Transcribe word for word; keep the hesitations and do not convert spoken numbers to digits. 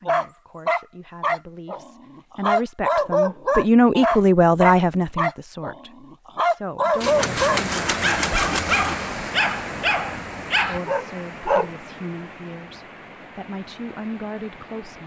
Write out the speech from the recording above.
Yes, of course, you have your beliefs, and I respect them, but you know equally well that I have nothing of the sort. So, don't let us oh, absurd, piteous human fears, that my too unguarded closeness